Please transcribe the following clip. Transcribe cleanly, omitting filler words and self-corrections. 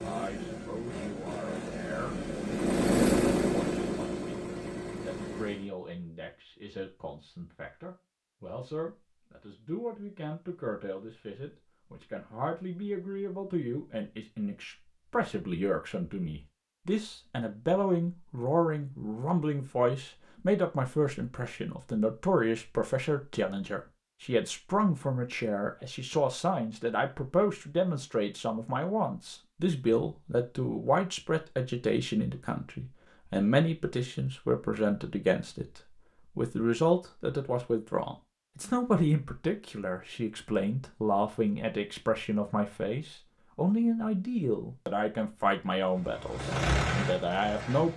I suppose you are there. That radial index is a constant factor. Well, sir, let us do what we can to curtail this visit, which can hardly be agreeable to you and is inexpressibly irksome to me. This and a bellowing, roaring, rumbling voice made up my first impression of the notorious Professor Challenger. She had sprung from her chair as she saw signs that I proposed to demonstrate some of my wants. This bill led to widespread agitation in the country, and many petitions were presented against it, with the result that it was withdrawn. "It's nobody in particular," she explained, laughing at the expression of my face. "Only an ideal. That I can fight my own battles, and that I have no